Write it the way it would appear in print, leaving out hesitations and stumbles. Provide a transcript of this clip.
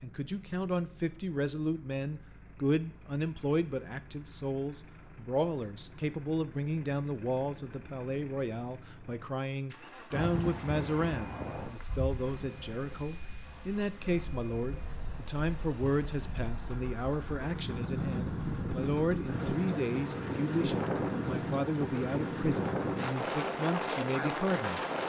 And could you count on 50 resolute men, good, unemployed but active souls, brawlers, capable of bringing down the walls of the Palais Royal by crying, "Down with Mazarin," as fell those at Jericho? In that case, my lord, the time for words has passed, and the hour for action is at hand. My lord, in 3 days, if you wish it, my father will be out of prison, and in 6 months you may be pardoned.